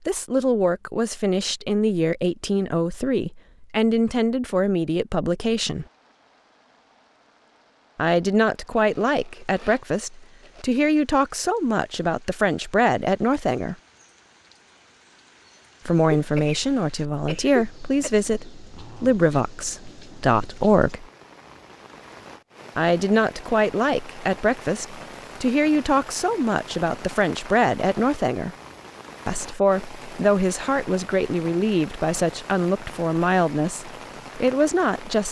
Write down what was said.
This little work was finished in the year 1803 and intended for immediate publication. I did not quite like, at breakfast, to hear you talk so much about the French bread at Northanger. For more information or to volunteer, please visit LibriVox.org. I did not quite like, at breakfast, to hear you talk so much about the French bread at Northanger. For, though his heart was greatly relieved by such unlooked-for mildness, it was not just